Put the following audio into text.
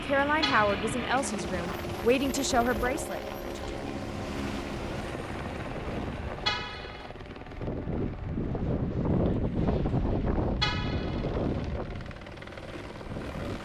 Caroline Howard was in Elsie's room, waiting to show her bracelet.